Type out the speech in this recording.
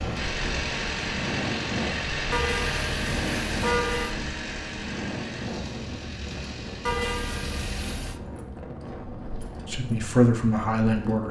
Took me further from the Highland border.